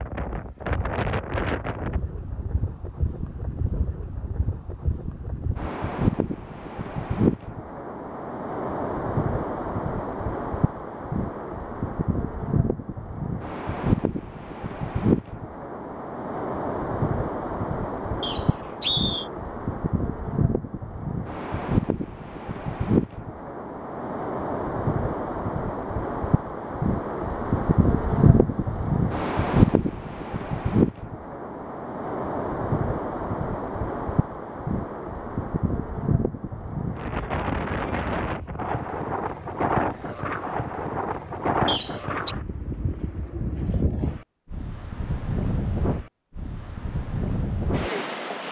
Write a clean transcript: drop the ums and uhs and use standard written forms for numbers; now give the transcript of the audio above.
(no speech)